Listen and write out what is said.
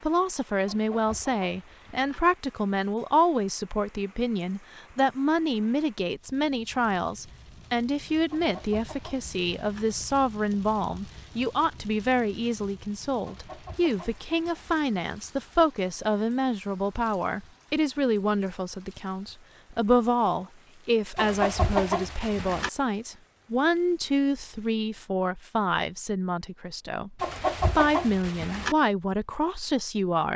Philosophers may well say, and practical men will always support the opinion, that money mitigates many trials, and if you admit the efficacy of this sovereign balm, you ought to be very easily consoled. You, the king of finance, the focus of immeasurable power. It is really wonderful, said the count. Above all, if, as I suppose, it is payable at sight. 1, 2, 3, 4, 5, said Monte Cristo. 5 millions. Why, what a Croesus you are!